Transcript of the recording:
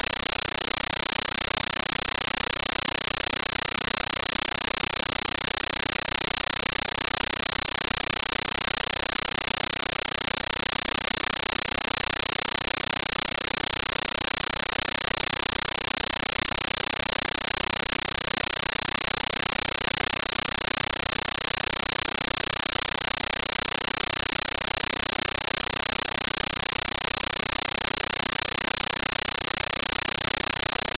(no speech)